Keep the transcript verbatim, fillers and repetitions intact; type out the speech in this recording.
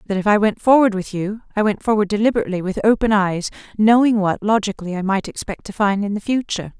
that if I went forward with you, I went forward deliberately with open eyes, knowing what, logically, I might expect to find in the future.